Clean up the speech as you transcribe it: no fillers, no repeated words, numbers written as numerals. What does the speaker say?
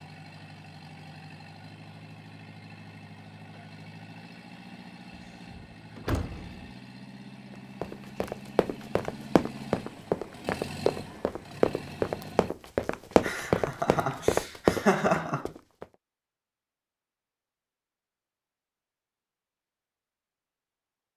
(no speech)